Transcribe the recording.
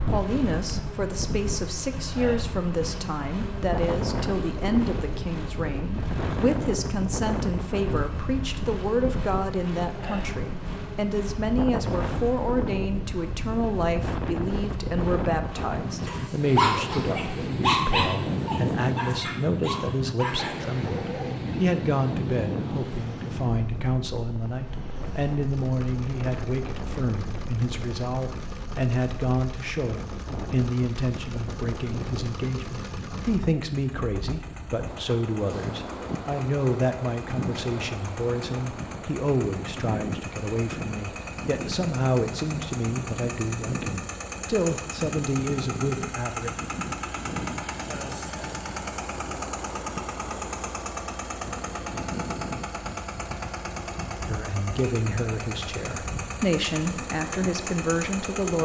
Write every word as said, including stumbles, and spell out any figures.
Paulinus, for the space of six years from this time, that is, till the end of the king's reign, with his consent and favor preached the word of God in that country, and as many as were foreordained to eternal life believed and were baptized. The Major stood up. He was pale, and Agnes noticed that his lips trembled. He had gone to bed hoping to find counsel in the night, and in the morning he had waked firm in his resolve, and had gone to Shore in the intention of breaking his engagement. He thinks me crazy, but so do others. I know that my conversation bores him. He always tries to get away from me, yet somehow it seems to me that I do like him. Still, seventy is a good average. And giving her his chair. Nation, after his conversion to the Lord,